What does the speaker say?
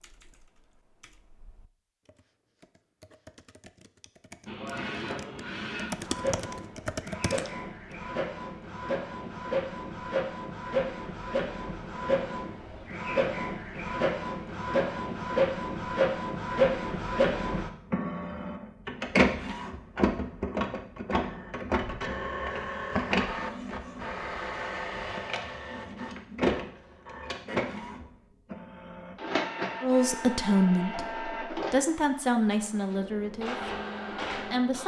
Atonement. Doesn't that sound nice and alliterative? And besides,